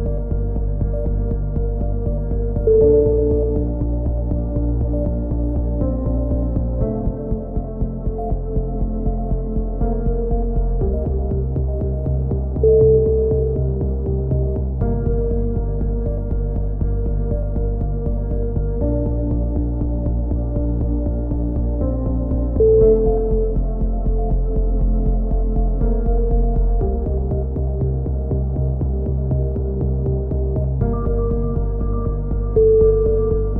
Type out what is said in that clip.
(no speech)